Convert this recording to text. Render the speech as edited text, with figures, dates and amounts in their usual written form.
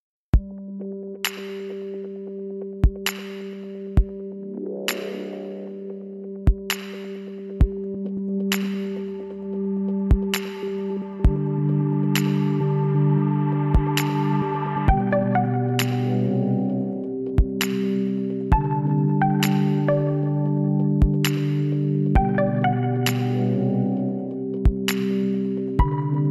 (no speech)